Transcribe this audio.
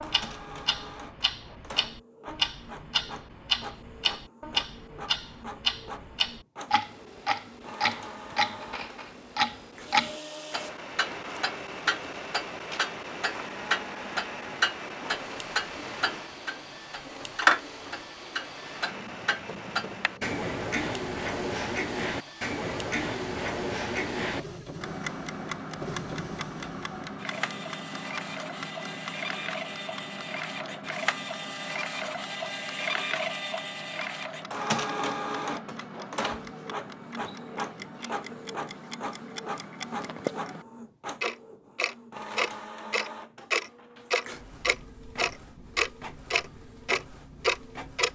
(no speech)